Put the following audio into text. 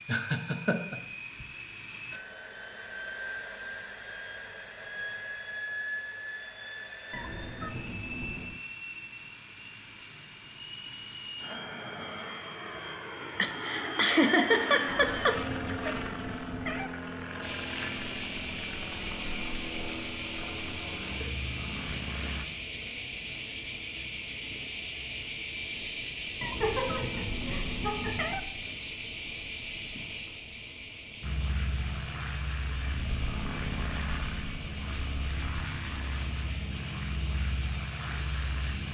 (no speech)